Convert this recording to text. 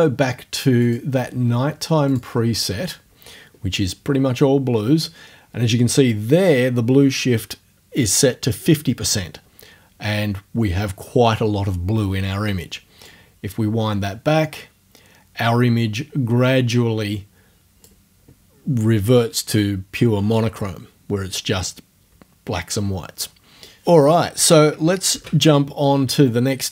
Go back to that nighttime preset, which is pretty much all blues. And as you can see there, the blue shift is set to 50%. And we have quite a lot of blue in our image. If we wind that back, our image gradually reverts to pure monochrome, where it's just blacks and whites. All right, so let's jump on to the next